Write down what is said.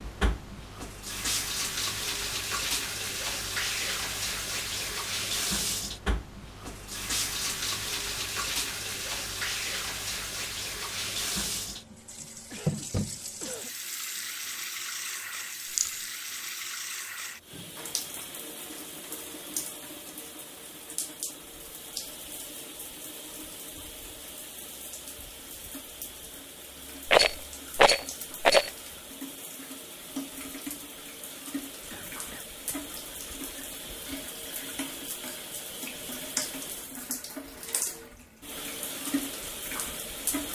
(no speech)